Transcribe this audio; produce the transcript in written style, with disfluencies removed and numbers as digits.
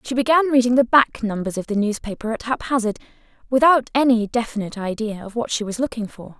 She began reading the back numbers of the newspaper at haphazard, without any definite idea of what she was looking for.